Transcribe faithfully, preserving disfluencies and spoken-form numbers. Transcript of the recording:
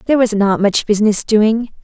There was not much business doing,